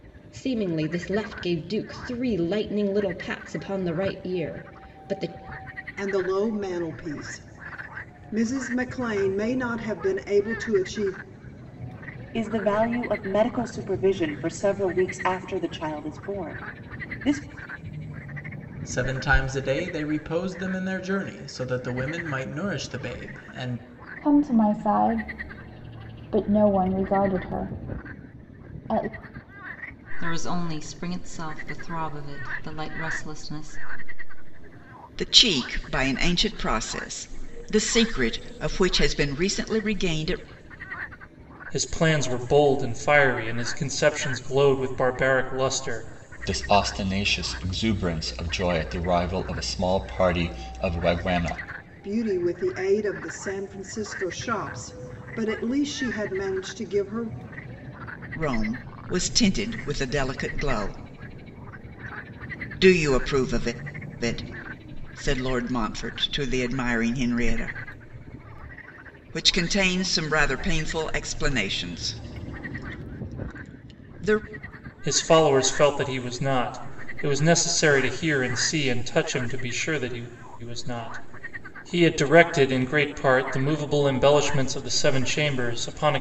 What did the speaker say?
Seemingly this left gave Duke 3 lightning little pats upon the right ear, and the low mantelpiece. Mrs. McLean may not have been able to achieve is the value of medical supervision for several weeks after the child is born. 7 times a day they reposed them in their journey so that the women might nourish the babe and come to my side, but no one regarded her. There was only spring itself, the throb of it, the light restlessness. The cheek by an ancient process, the secret of which has been recently regained. His plans were bold and fiery, and his conceptions glowed with barbaric luster. This ostentatious exuberance of joy at the arrival of a small party of Wigwamma. Beauty with the aid of the San Francisco shops, but at least she had managed to give her. Rome was tinted with a delicate glow. "Do you approve of it?" said Lord Montfort to the admiring Henrietta, which contains some rather painful explanations. His followers felt that he was not. It was necessary to hear and see and touch him to be sure that he was not. He had directed, in great part, the movable embellishments of the 7 chambers, upon